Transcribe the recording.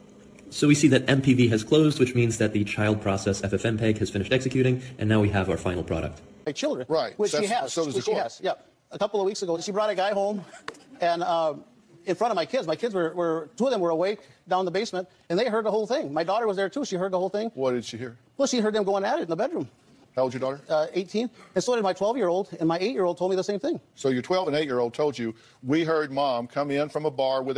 So we see that MPV has closed, which means that the child process FFmpeg has finished executing, and now we have our final product. Children, right? Which she has. So does the court. Yeah. A couple of weeks ago, she brought a guy home, and in front of my kids were two of them were awake down in the basement, and they heard the whole thing. My daughter was there too. She heard the whole thing. What did she hear? Well, she heard them going at it in the bedroom. How old's your daughter? 18. And so did my 12-year-old, and my 8-year-old told me the same thing. So your 12 and 8-year-old told you, we heard Mom come in from a bar with